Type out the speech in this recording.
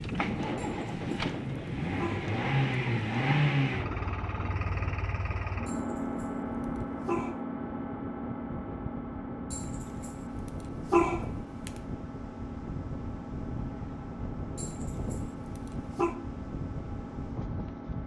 (no speech)